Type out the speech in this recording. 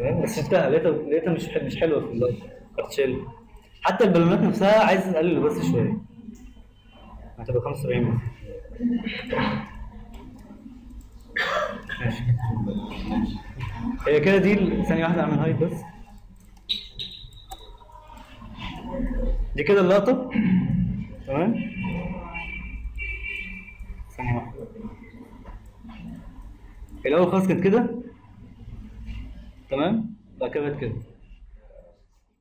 بس شفتها لقيتها مش حلوه في اللايف كارتشيل. حتى البالونات نفسها عايز نقلل بس شويه، هتبقى 75 مثلا. ماشي هي كده دي ثانيه واحده اعمل هايد بس. دي كده اللقطه تمام. ثانيه واحده الاول خلاص كانت كده تمام، بعد كده بقت كده.